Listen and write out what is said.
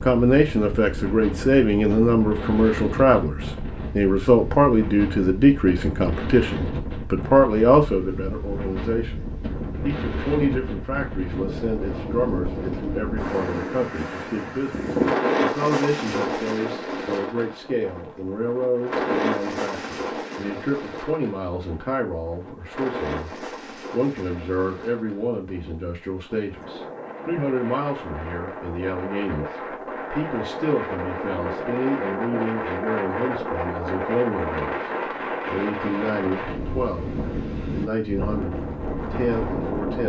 combination affects the great saving in the number of commercial travelers, a result partly due to the decrease in competition, but partly also the better organization. Each of 20 different factories must send its drummers into every part of the country to seek business. Consolidation has phased on a great scale in railroads and manufacturing. In a trip of 20 miles in Tyrol or Switzerland, one can observe every one of these industrial stages. 300 miles from here, in the Alleghenies, people still can be found spinning and weaving and wearing homespun as in colonial days. In 1890, 12. In 1900, 10 or 410.